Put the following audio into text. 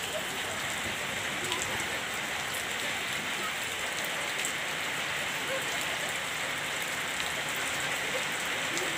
(no speech)